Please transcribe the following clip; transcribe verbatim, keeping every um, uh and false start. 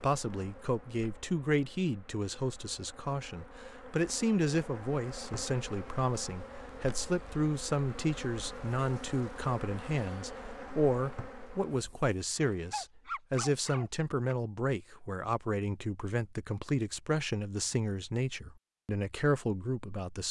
Possibly, Cope gave too great heed to his hostess's caution, but it seemed as if a voice, essentially promising, had slipped through some teacher's none-too-competent hands, or, what was quite as serious, as if some temperamental break were operating to prevent the complete expression of the singer's nature. In a careful group about the